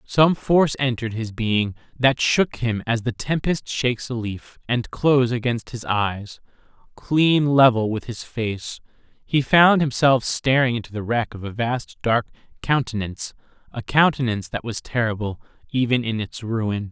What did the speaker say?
Some force entered his being that shook him as the tempest shakes a leaf, and closed against his eyes, clean level with his face. He found himself staring into the wreck of a vast dark countenance, a countenance that was terrible even in its ruin.